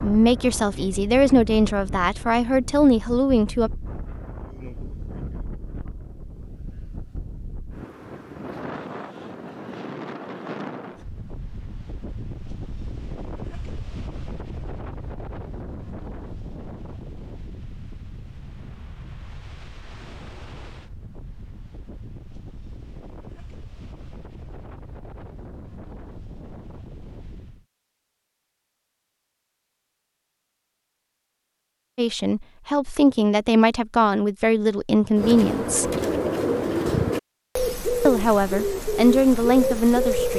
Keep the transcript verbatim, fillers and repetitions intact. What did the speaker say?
Make yourself easy. There is no danger of that, for I heard Tilney hallooing to a... help thinking that they might have gone with very little inconvenience. Still, however, and during the length of another street,